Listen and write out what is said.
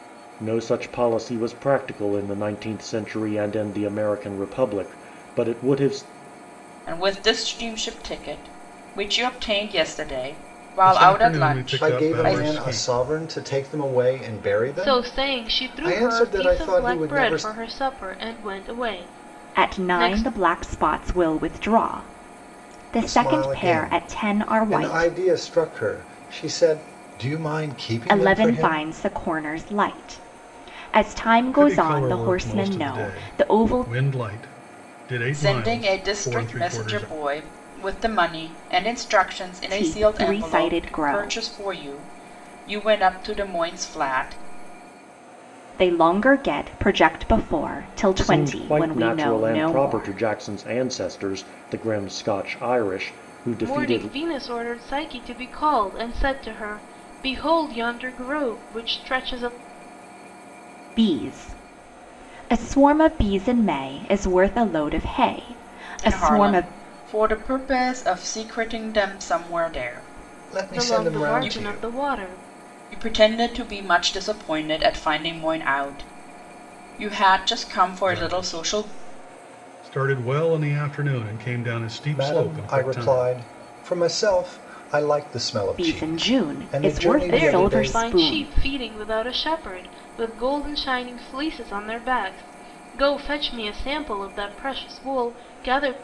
No such policy was practical in the 19th century and in the American Republic, but it would have... And with this steamship ticket, which you obtained yesterday, while out at lunch, I gave a man a sovereign to take them away and bury them? So saying, she threw her a piece of black bread for her supper and went away. At 9, the black spots will withdraw. The second pair at 10 are white. An idea struck her. She said, "Do you mind keeping them for him?" 11 finds the corners light. As time goes on, the horsemen know the oval... Wind light. Did 8 sending miles, a district messenger boy with the money and instructions in a sealed envelope to purchase for you. You went up to Des Moines flat. They longer get project before till 20 when we know no proper more. To Jackson's ancestors, the grim Scotch-Irish, who defeated... Morning, Venus ordered Psyche to be called and said to her, "Behold yonder grove which stretches up..." Bees. A swarm of bees in May is worth a load of hay. A swarm of... For the purpose of secreting them somewhere there. Let me send them round to you. Of the water. You pretended to be much disappointed at finding Moyne out. You had just come for a little social... Started well in the afternoon and came down a steep slope in quick time. I replied, "For myself, I like the smell of cheese in June. And it's worth a silver spoon." Sheep feeding without a shepherd, with golden shining fleeces on their backs. Go fetch me a sample of that precious wool, gathered